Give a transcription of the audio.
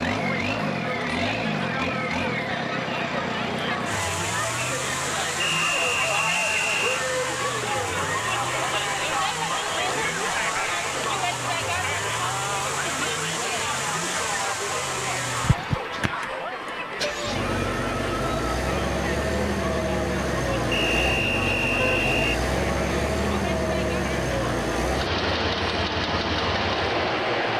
(no speech)